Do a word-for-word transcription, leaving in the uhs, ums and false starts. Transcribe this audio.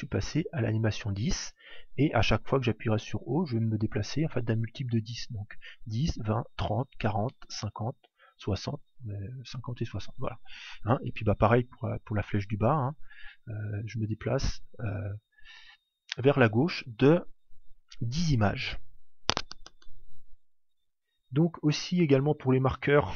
suis passé à l'animation dix, et à chaque fois que j'appuierai sur O, je vais me déplacer en fait d'un multiple de dix, donc dix, vingt, trente, quarante, cinquante, soixante, cinquante et soixante, voilà. Hein, et puis bah pareil pour, pour la flèche du bas, hein, euh, je me déplace euh, vers la gauche de dix images. Donc aussi également pour les marqueurs,